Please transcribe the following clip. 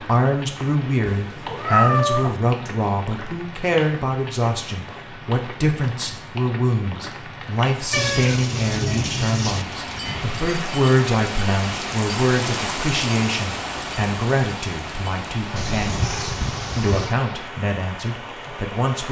Arms grew weary, hands were rubbed raw, but who cared about exhaustion? What difference were wounds? Life-sustaining air reached our lungs. The first words I pronounced were words of appreciation and gratitude to my two companions. "To account," Ned answered, "that once